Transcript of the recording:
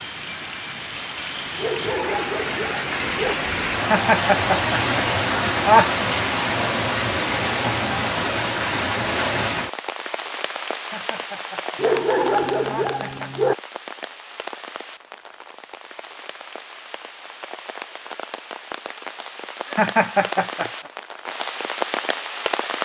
(no speech)